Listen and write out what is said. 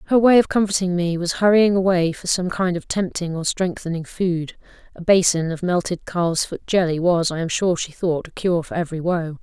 Her way of comforting me was hurrying away for some kind of tempting or strengthening food. A basin of melted calf's foot jelly was, I am sure she thought, a cure for every woe.